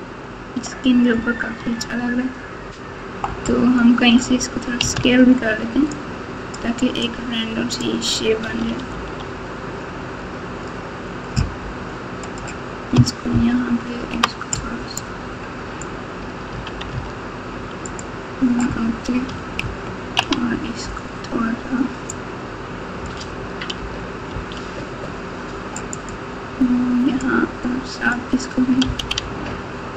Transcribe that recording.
Skin के ऊपर काफ़ी अच्छा लग रहा है। तो हम कहीं से इसको थोड़ा स्केल भी कर लेते हैं ताकि एक रैंडम सी शेप बन जाए। इसको यहाँ पे इसको थोड़ा सा और इसको थोड़ा सा यहाँ और साथ इसको भी